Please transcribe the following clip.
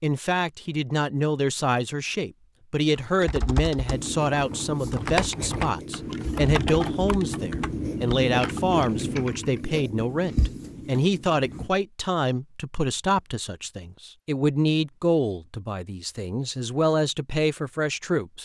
In fact, he did not know their size or shape, but he had heard that men had sought out some of the best spots and had built homes there and laid out farms for which they paid no rent. And he thought it quite time to put a stop to such things. It would need gold to buy these things, as well as to pay for fresh troops.